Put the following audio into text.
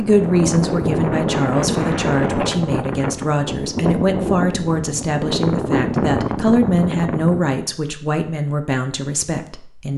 Good reasons were given by Charles for the charge which he made against Rogers, and it went far towards establishing the fact that colored men had no rights which white men were bound to respect.